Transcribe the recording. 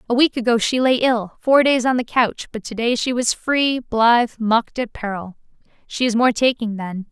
A week ago she lay ill, 4 days on the couch, but today she was free, blithe, mocked at peril. She is more taking then.